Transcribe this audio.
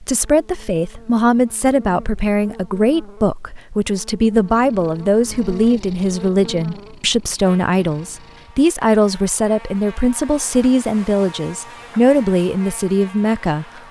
To spread the faith, Muhammad set about preparing a great book, which was to be the Bible of those who believed in his religion, worship stone idols. These idols were set up in their principal cities and villages, notably in the city of Mecca,